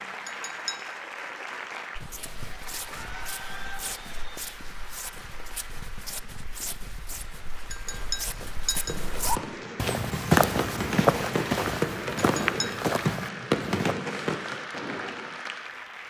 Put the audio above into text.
(no speech)